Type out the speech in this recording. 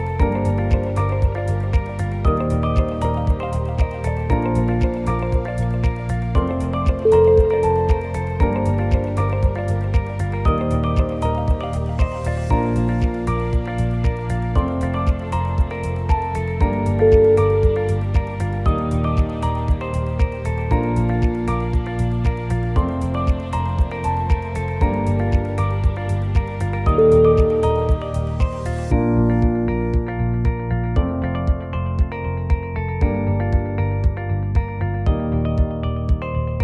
(no speech)